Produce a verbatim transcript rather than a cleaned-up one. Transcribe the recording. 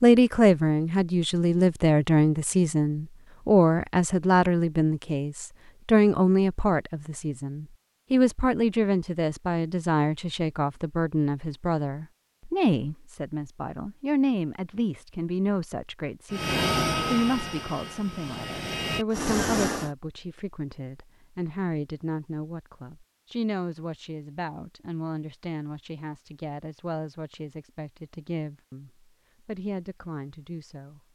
Lady Clavering had usually lived there during the season, or, as had latterly been the case, during only a part of the season. He was partly driven to this by a desire to shake off the burden of his brother. "Nay," said Miss Bydel, "your name, at least, can be no such great secret, so you must be called something or other." There was some other club which he frequented, and Harry did not know what club. "She knows what she is about, and will understand what she has to get as well as what she is expected to give." But he had declined to do so.